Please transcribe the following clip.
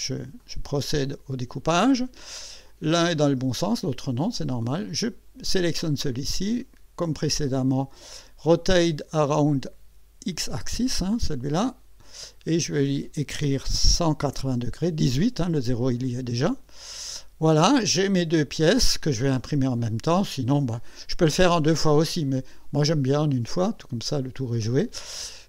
je procède au découpage. L'un est dans le bon sens, l'autre non, c'est normal. Je sélectionne celui-ci, comme précédemment, Rotate Around X-Axis, celui-là, et je vais lui écrire 180 degrés, 18, le 0 il y est déjà. Voilà, j'ai mes deux pièces que je vais imprimer en même temps, sinon je peux le faire en 2 fois aussi, mais moi j'aime bien en 1 fois, tout comme ça le tour est joué.